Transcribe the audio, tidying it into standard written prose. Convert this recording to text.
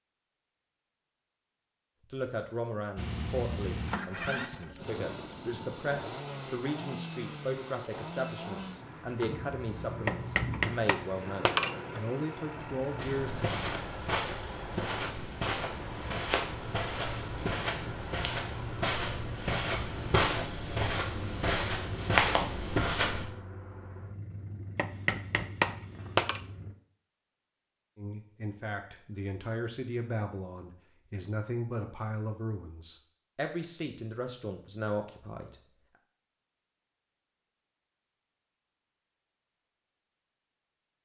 To look at Romoran's Portley and Tennyson's figure, which the press, the Regent Street photographic establishments, and the Academy supplements have made well known. It only took 12 years to... In fact, the entire city of Babylon is nothing but a pile of ruins. Every seat in the restaurant was now occupied.